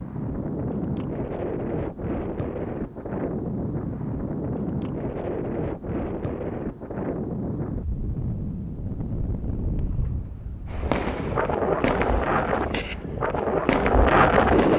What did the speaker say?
(no speech)